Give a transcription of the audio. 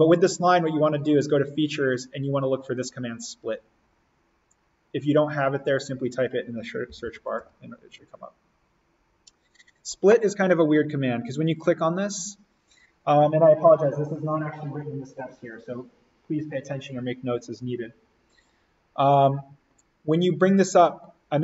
But with this line, what you want to do is go to features and you want to look for this command split. If you don't have it there, simply type it in the search bar and it should come up. Split is kind of a weird command because when you click on this, and I apologize, this is not actually written in the steps here, so please pay attention or make notes as needed. When you bring this up,